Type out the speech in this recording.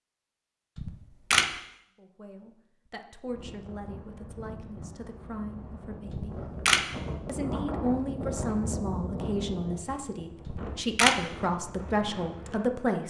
A wail that tortured Letty with its likeness to the crying of her baby. As indeed only for some small occasional necessity she ever crossed the threshold of the place